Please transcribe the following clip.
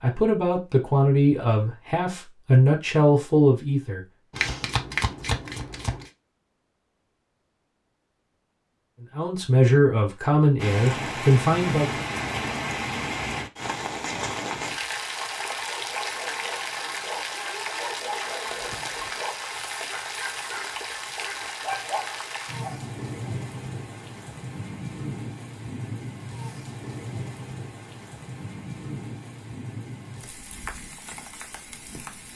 I put about the quantity of half a nutshell full of ether an ounce measure of common air confined by